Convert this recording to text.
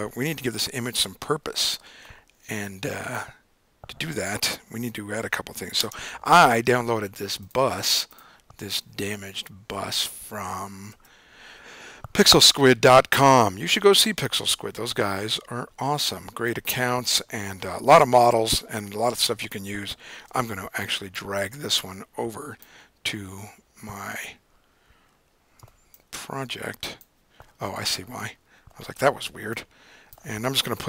We need to give this image some purpose, and to do that we need to add a couple things. So I downloaded this bus, this damaged bus, from pixelsquid.com. You should go see Pixelsquid. Those guys are awesome. Great accounts and a lot of models and a lot of stuff you can use. I'm going to actually drag this one over to my project. Oh, I see why. I was like, that was weird. And I'm just going to